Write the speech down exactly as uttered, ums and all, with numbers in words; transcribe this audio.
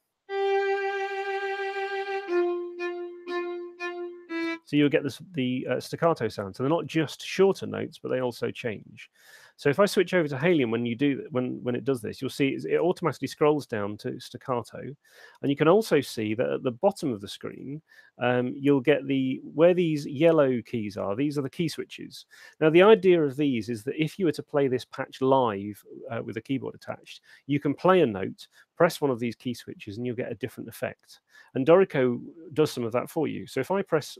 So you'll get this, the uh, staccato sound. So they're not just shorter notes, but they also change. So if I switch over to Halium, when you do when when it does this, you'll see it automatically scrolls down to staccato, and you can also see that at the bottom of the screen, um, you'll get the where these yellow keys are. These are the key switches. Now the idea of these is that if you were to play this patch live uh, with a keyboard attached, you can play a note, press one of these key switches, and you'll get a different effect. And Dorico does some of that for you. So if I press